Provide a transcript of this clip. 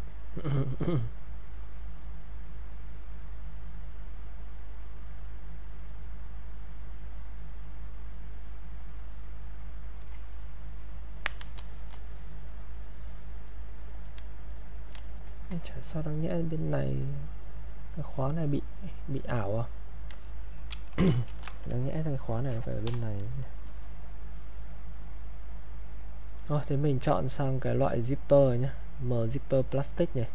Chả sao đáng nhẽ bên này cái khóa này bị ảo à? Đáng nhẽ cái khóa này phải ở bên này. Thế mình chọn sang cái loại zipper nhé, M zipper plastic này.